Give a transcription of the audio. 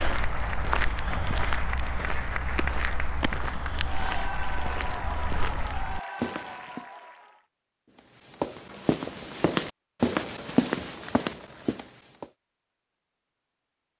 (no speech)